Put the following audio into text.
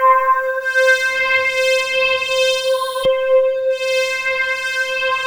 (no speech)